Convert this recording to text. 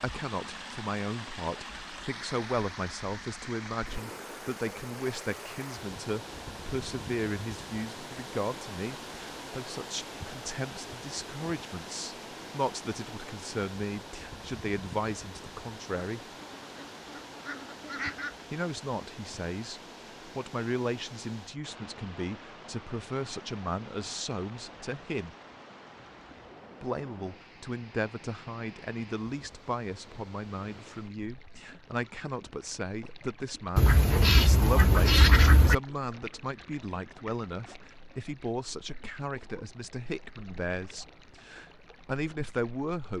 I cannot, for my own part, think so well of myself as to imagine that they can wish their kinsman to persevere in his views with regard to me, though such contempts and discouragements. Not that it would concern me, should they advise him to the contrary. He knows not, he says, what my relations' inducements can be to prefer such a man as Solmes to him. Blamable to endeavour to hide any the least bias upon my mind from you, and I cannot but say that this man, this Lovelace, is a man that might be liked well enough if he bore such a character as Mr. Hickman bears. And even if there were hopes